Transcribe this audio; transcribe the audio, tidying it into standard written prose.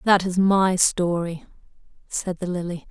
That is my story, said the lily.